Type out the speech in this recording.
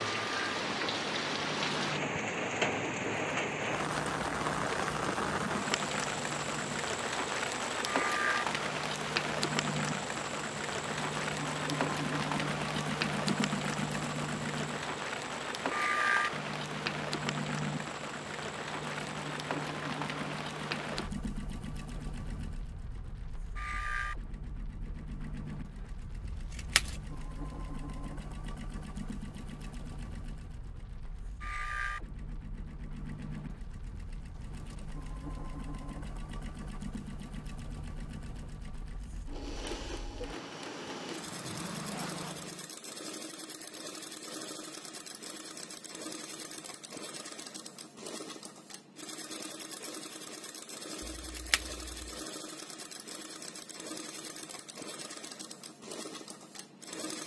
(no speech)